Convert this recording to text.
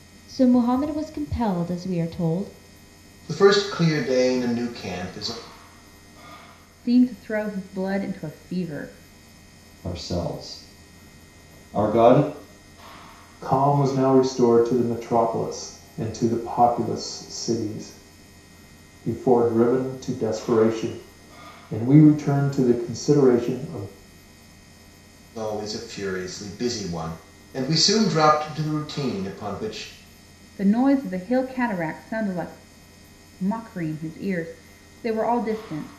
So Muhammad was compelled, as we are told. The first clear day in a new camp is seemed to throw his blood into a fever. Ourselves. Our God? Calm was now restored to the metropolis and to the populous cities, before driven to desperation, and we return to the consideration of always a furiously busy one, and we soon dropped into the routine upon which the noise of the hill cataract sounded like mockery in his ears. They were all distant,